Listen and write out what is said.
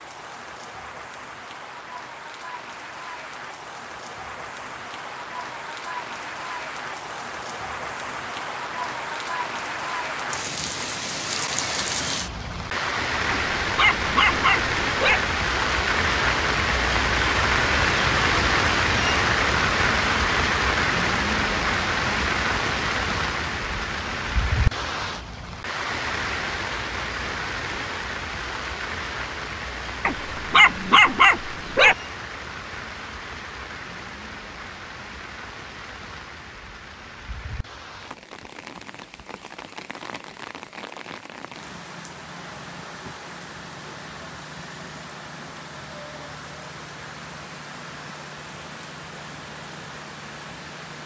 (no speech)